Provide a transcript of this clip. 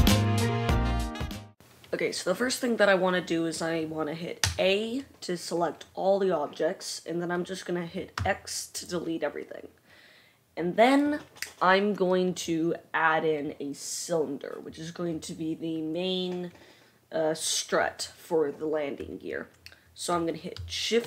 Okay, so the first thing that I want to do is I want to hit A to select all the objects, and then I'm just going to hit X to delete everything. And then I'm going to add in a cylinder, which is going to be the main strut for the landing gear. So I'm going to hit Shift